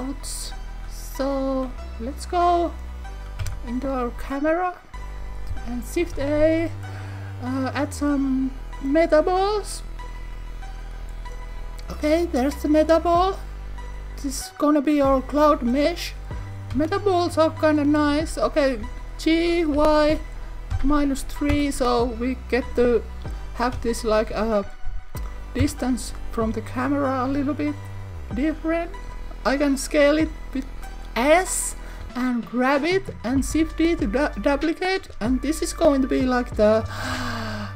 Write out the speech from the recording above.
So let's go into our camera and Shift A, add some meta balls. Okay, there's the meta ball. This is gonna be our cloud mesh. Meta balls are kinda nice. Okay, G, Y, -3, so we get to have this like a distance from the camera a little bit different. I can scale it with S and grab it and Shift D to duplicate, and this is going to be like the